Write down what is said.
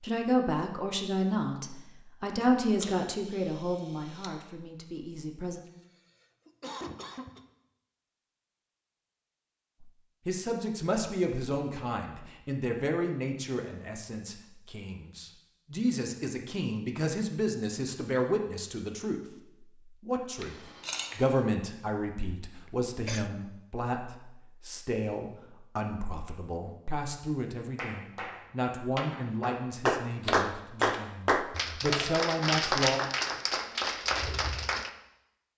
Should I go back, or should I not? I doubt he has got too great a hold in my heart for me to be easy presently. His subjects must be of his own kind, in their very nature and essence, kings. Jesus is a king because his business is to bear witness to the truth. What truth? Government, I repeat, was to him flat, stale, unprofitable. Pass through it every day. Not one enlightens his neighbor left to remain. But shall I not draw?